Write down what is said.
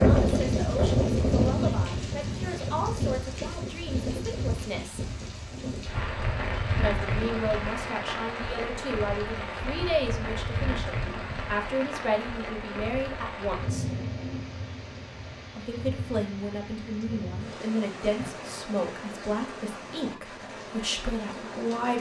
says the ocean is a lullaby that cures all sorts of bad dreams and sleeplessness. But the green robe must outshine the other two. I will give you 3 days in which to finish it. After it is ready, we will be married at once. A vivid flame went up into the moonlight, and then a dense smoke as black as ink, which spread out wide